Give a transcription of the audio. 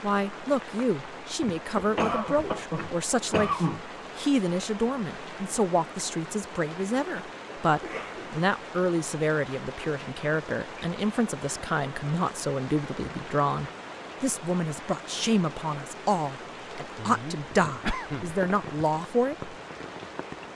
Why, look, she may cover it with a brooch, or such like heathenish adornment, and so walk the streets as brave as ever. But in that early severity of the Puritan character, an inference of this kind could not so indubitably be drawn. This woman has brought shame upon us all, and ought to die. Is there not law for it?